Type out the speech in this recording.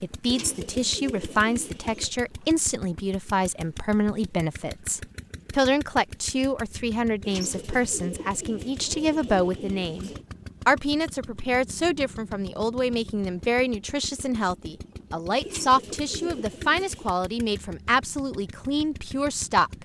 It feeds the tissue, refines the texture, instantly beautifies, and permanently benefits. Children collect 200 or 300 names of persons, asking each to give a bow with the name. Our peanuts are prepared so different from the old way, making them very nutritious and healthy. A light, soft tissue of the finest quality made from absolutely clean, pure stock.